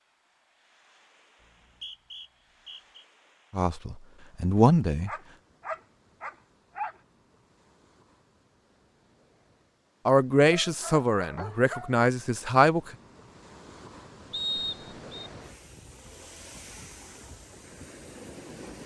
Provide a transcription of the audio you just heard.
hospital. And one day... Our gracious sovereign recognizes his high vocation.